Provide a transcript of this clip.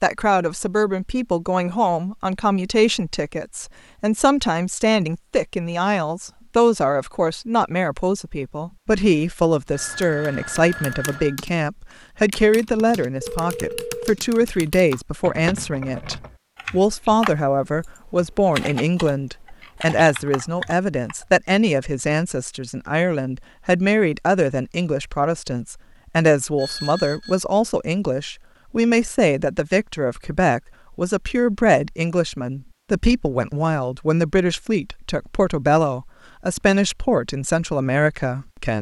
that crowd of suburban people going home on commutation tickets, and sometimes standing thick in the aisles. Those are, of course, not Mariposa people. But he, full of the stir and excitement of a big camp, had carried the letter in his pocket for 2 or 3 days before answering it. Wolfe's father, however, was born in England, and as there is no evidence that any of his ancestors in Ireland had married other than English Protestants, and as Wolfe's mother was also English, we may say that the victor of Quebec was a pure-bred Englishman. The people went wild when the British fleet took Portobello, a Spanish port in Central America.